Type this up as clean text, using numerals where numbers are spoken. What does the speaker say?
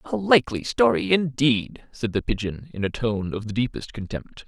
"A likely story indeed," said the pigeon in a tone of the deepest contempt.